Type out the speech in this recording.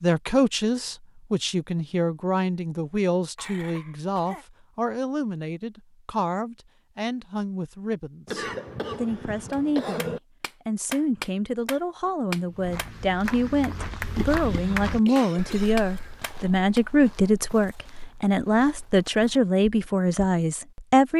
Their coaches, which you can hear grinding the wheels 2 leagues off, are illuminated, carved, and hung with ribbons. Then he pressed on eagerly, and soon came to the little hollow in the wood. Down he went, burrowing like a mole into the earth. The magic root did its work, and at last the treasure lay before his eyes. Every